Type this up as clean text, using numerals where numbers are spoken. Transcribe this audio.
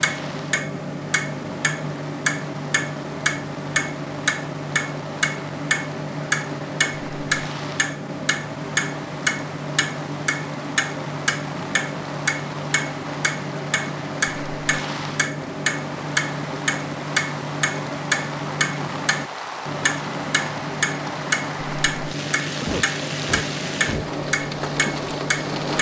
(no speech)